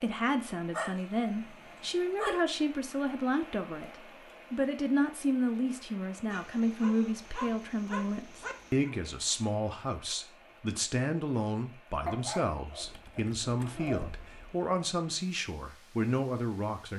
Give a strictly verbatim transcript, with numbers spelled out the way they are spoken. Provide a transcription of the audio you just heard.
It had sounded funny then. She remembered how she and Priscilla had laughed over it. But it did not seem the least humorous now, coming from Ruby's pale, trembling lips. Big as a small house that stand alone by themselves in some field or on some seashore where no other rocks are